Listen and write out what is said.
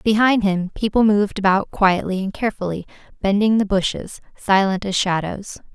Behind him, people moved about quietly and carefully, bending the bushes, silent as shadows.